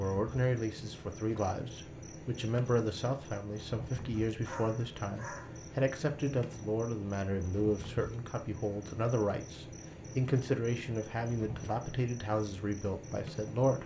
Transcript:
were ordinary leases for 3 lives, which a member of the South family, some 50 years before this time, had accepted of the lord of the manor in lieu of certain copyholds and other rights, in consideration of having the dilapidated houses rebuilt by said lord.